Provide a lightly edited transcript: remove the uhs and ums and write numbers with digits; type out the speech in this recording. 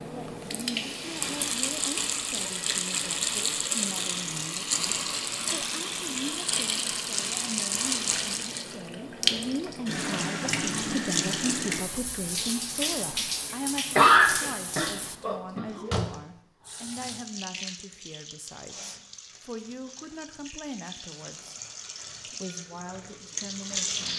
Population Sora. I am at least twice as strong as you are, and I have nothing to fear besides, for you could not complain afterwards. With wild determination,